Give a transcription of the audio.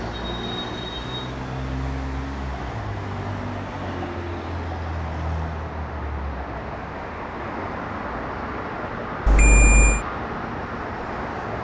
(no speech)